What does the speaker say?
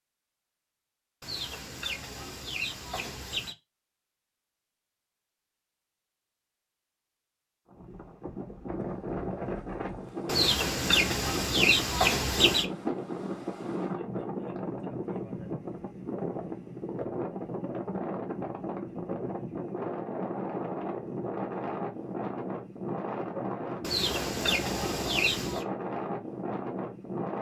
(no speech)